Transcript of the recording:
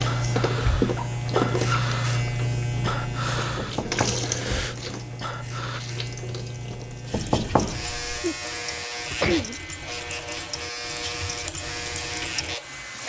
(no speech)